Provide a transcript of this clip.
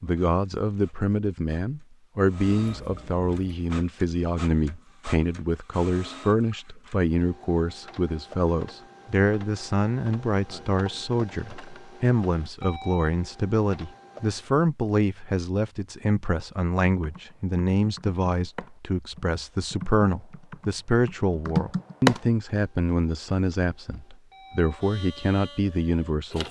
The gods of the primitive man are beings of thoroughly human physiognomy, painted with colors furnished by intercourse with his fellows. There the sun and bright stars sojourn, emblems of glory and stability. This firm belief has left its impress on language in the names devised to express the supernal, the spiritual world. Many things happen when the sun is absent. Therefore, he cannot be the universal